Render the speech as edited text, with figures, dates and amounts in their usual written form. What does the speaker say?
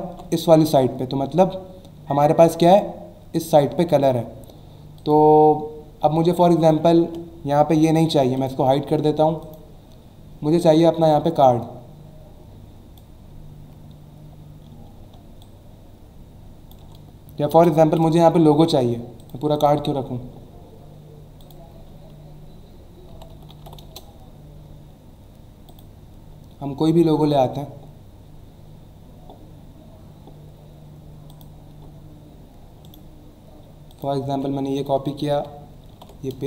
इस वाली साइड पे, तो मतलब हमारे पास क्या है, इस साइड पे कलर है। तो अब मुझे फॉर एग्जांपल यहाँ पे ये नहीं चाहिए, मैं इसको हाइड कर देता हूँ। मुझे चाहिए अपना यहाँ पे कार्ड, या फॉर एग्जांपल मुझे यहाँ पे लोगो चाहिए, मैं पूरा कार्ड क्यों रखूँ। हम कोई भी लोगो ले आते हैं, फॉर एग्जांपल मैंने ये कॉपी किया, ये